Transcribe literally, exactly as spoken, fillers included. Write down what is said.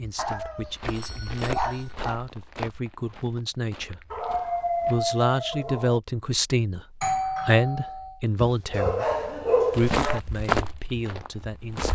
instinct which is innately part of every good woman's nature, was largely developed in Christina, and, involuntarily, Rupert had made an appeal to that instinct.